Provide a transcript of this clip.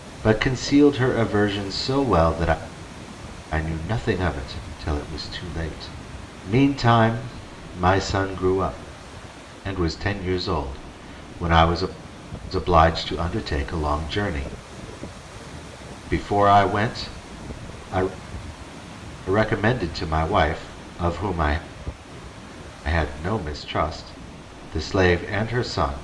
but concealed her aversion so well that I knew nothing of it till it was too late. Meantime, my son grew up, and was 10 years old, when I was obliged to undertake a long journey. Before I went, I recommended to my wife, of whom I had no mistrust, the slave and her son,